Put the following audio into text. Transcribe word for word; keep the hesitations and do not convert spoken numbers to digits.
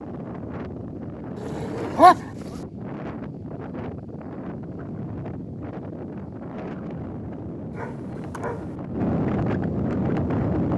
Hah?